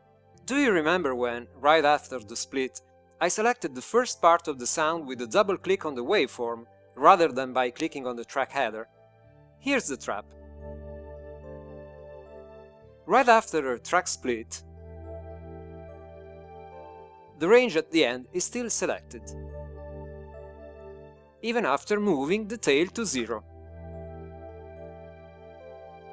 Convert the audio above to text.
Do you remember when, right after the split, I selected the first part of the sound with a double click on the waveform, rather than by clicking on the track header? Here's the trap. Right after a track split, the range at the end is still selected, even after moving the tail to 0.